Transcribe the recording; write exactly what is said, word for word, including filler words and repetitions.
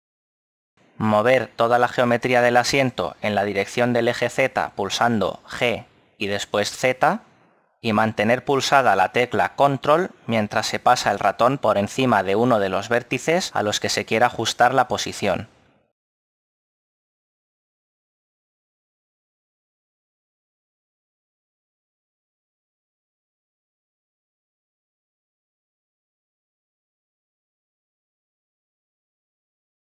Mover toda la geometría del asiento en la dirección del eje Z pulsando G y después Z y mantener pulsada la tecla Control mientras se pasa el ratón por encima de uno de los vértices a los que se quiera ajustar la posición.